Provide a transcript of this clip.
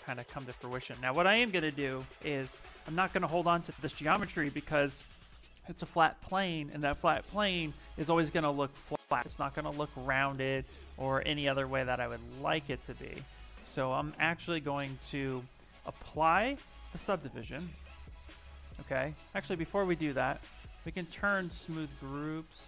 kind of come to fruition. Now, what I am going to do is I'm not going to hold on to this geometry because it's a flat plane, and that flat plane is always going to look flat. It's not going to look rounded or any other way that I would like it to be. So I'm actually going to apply the subdivision. Okay, actually before we do that, we can turn smooth groups